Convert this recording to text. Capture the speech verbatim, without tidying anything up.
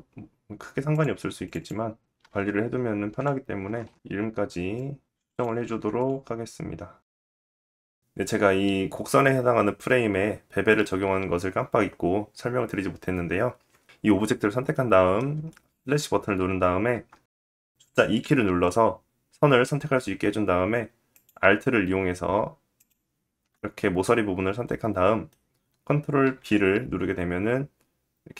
크게 상관이 없을 수 있겠지만 관리를 해두면 편하기 때문에 이름까지 수정을 해주도록 하겠습니다. 네, 제가 이 곡선에 해당하는 프레임에 베벨을 적용하는 것을 깜빡 잊고 설명을 드리지 못했는데요. 이 오브젝트를 선택한 다음 슬래시 버튼을 누른 다음에 숫자 이 키를 눌러서 선을 선택할 수 있게 해준 다음에 Alt를 이용해서 이렇게 모서리 부분을 선택한 다음 컨트롤 B를 누르게 되면은